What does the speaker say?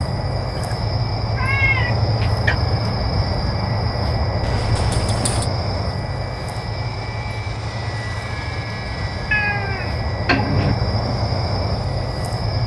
(no speech)